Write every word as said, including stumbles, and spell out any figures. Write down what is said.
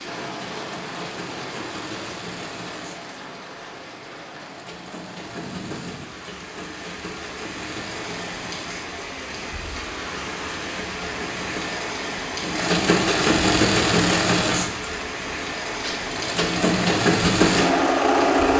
(no speech)